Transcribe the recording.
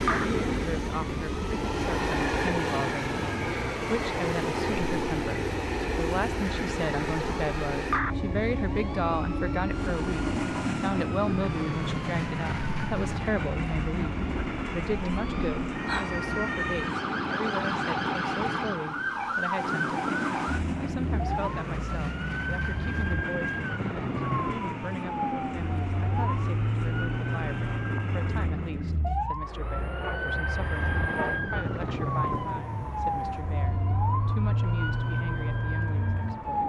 There's Officer involving, which evidently suited her temper. The last thing she said on going to bed was, she buried her big doll and forgot it for a week, and found it well mildewed when she dragged it out. That was terrible, you may believe, but it did me much good, as I was sore for days. Every word I said came so slowly that I had time to think. I sometimes felt that myself, but after keeping the boys from the event, even burning up the whole family, I thought it safe to remove the fire brand, for a time at least, said Mr. Bear. For some supper and a private lecture by and by, said Mr. Bear, too much amused to be angry at the young lady's exploit.